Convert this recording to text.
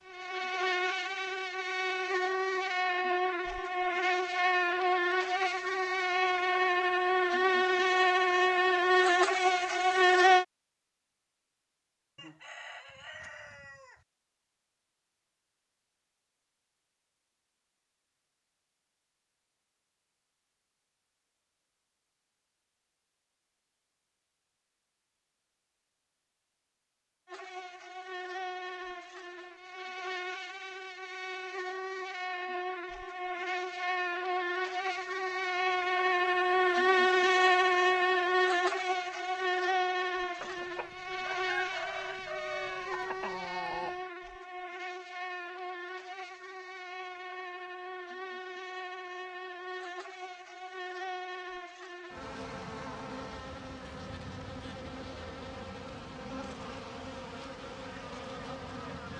(no speech)